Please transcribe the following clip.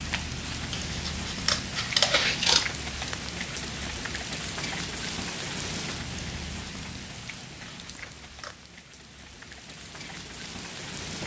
(no speech)